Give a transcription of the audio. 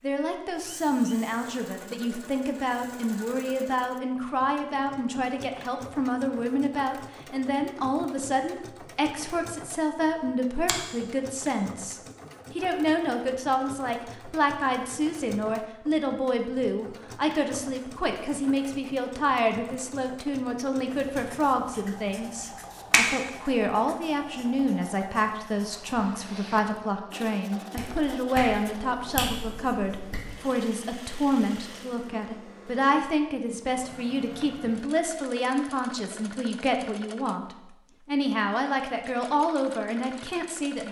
They're like those sums in algebra that you think about and worry about and cry about and try to get help from other women about, and then, all of a sudden, X works itself out into perfectly good sense. You don't know no good songs like Black-Eyed Susan or Little Boy Blue. I go to sleep quick 'cause he makes me feel tired with his slow tune what's only good for frogs and things. I felt queer all the afternoon as I packed those trunks for the 5 o'clock train. I put it away on the top shelf of the cupboard, for it is a torment to look at it. But I think it is best for you to keep them blissfully unconscious until you get what you want. Anyhow, I like that girl all over, and I can't see that